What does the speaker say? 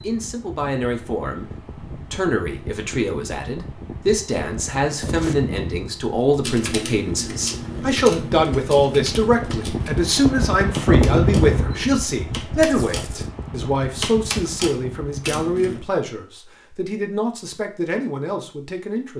In simple binary form, ternary if a trio is added, this dance has feminine endings to all the principal cadences. I shall have done with all this directly, and as soon as I'm free I'll be with her. She'll see. Let her wait. His wife so sincerely from his gallery of pleasures that he did not suspect that anyone else would take an interest.